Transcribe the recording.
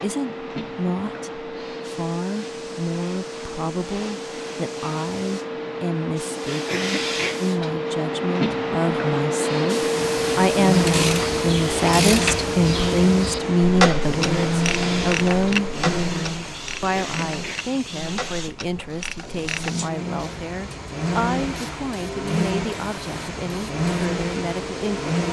Isn't not far more probable that I am mistaken in my judgment of myself? I am then, in the saddest and plainest meaning of the words, alone. While I thank him for the interest he takes in my welfare, I decline to be made the object of any further medical inquiry